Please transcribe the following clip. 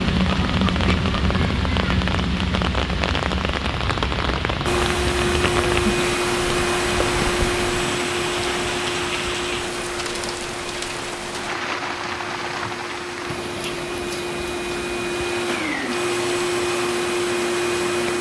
(no speech)